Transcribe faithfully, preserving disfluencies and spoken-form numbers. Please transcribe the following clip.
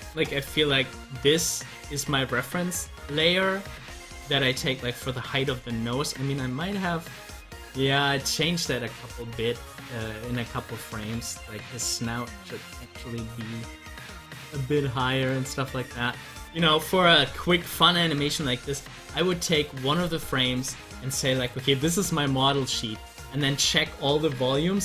like I feel like this is my reference layer that I take like for the height of the nose. I mean, I might have, yeah, I changed that a couple bit uh, in a couple frames. Like his snout should actually be a bit higher and stuff like that. You know, for a quick fun animation like this, I would take one of the frames and say like, okay, this is my model sheet, and then check all the volumes